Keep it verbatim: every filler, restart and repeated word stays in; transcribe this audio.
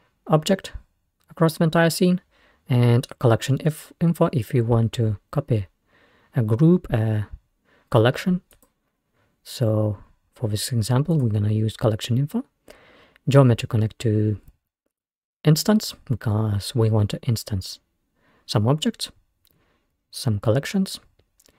object across the entire scene, and a collection if info if you want to copy a group, a collection. So for this example, we're going to use collection info. Geometry connect to instance, because we want to instance some objects, some collections,